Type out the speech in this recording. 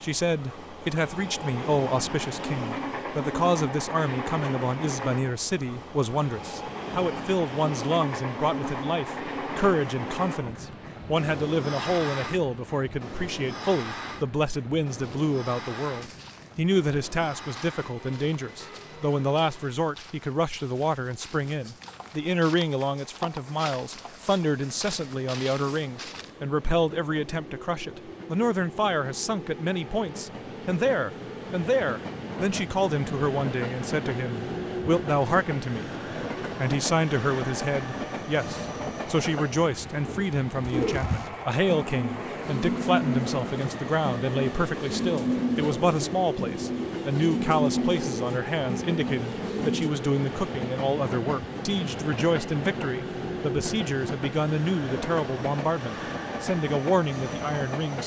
She said, "It hath reached me, O auspicious King, that the cause of this army coming upon Isbanir city was wondrous. How it filled one's lungs and brought with it life, courage and confidence. One had to live in a hole in a hill before he could appreciate fully the blessed winds that blew about the world. He knew that his task was difficult and dangerous, though in the last resort he could rush to the water and spring in. The inner ring along its front of miles thundered incessantly on the outer ring, and repelled every attempt to crush it. The northern fire has sunk at many points, and there, and there." Then she called him to her one day and said to him, "Wilt thou hearken to me?" And he signed to her with his head, "Yes." So she rejoiced and freed him from the enchantment. A hail came, and Dick flattened himself against the ground and lay perfectly still. It was but a small place, and new callous places on her hands indicated that she was doing the cooking and all other work. Besieged rejoiced in victory. The besiegers had begun anew the terrible bombardment, sending a warning that the iron ring